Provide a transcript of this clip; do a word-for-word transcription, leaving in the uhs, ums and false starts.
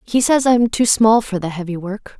He says I'm too small for the heavy work.